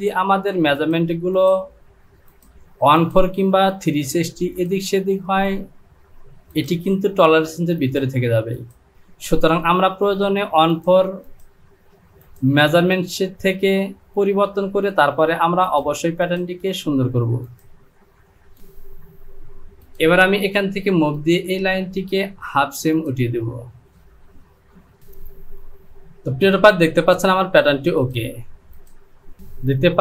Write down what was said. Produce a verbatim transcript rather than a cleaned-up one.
যদি আমাদের মেজারমেন্টগুলো one four কিংবা থ্রি সিক্সটি এদিক সেদিক হয়, এটি কিন্তু টলারেন্সের ভিতরে থেকে যাবে। সুতরাং আমরা প্রয়োজনে ওয়ান ফোর মেজারমেন্ট থেকে পরিবর্তন করে তারপরে আমরা অবশ্যই প্যাটার্নটিকে সুন্দর করব। এবার আমি এখান থেকে মুভ দিয়ে এই লাইনটিকে হাফ সেম উঠিয়ে দেব। তো প্রিয় দর্শক দেখতে পাচ্ছেন আমার প্যাটার্নটি ওকে দেখতে